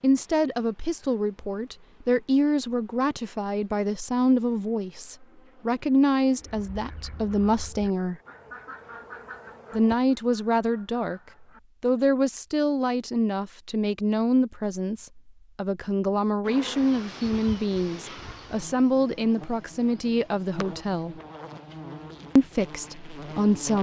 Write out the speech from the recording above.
Instead of a pistol report, their ears were gratified by the sound of a voice, recognized as that of the mustanger. The night was rather dark, though there was still light enough to make known the presence of a conglomeration of human beings assembled in the proximity of the hotel, fixed on some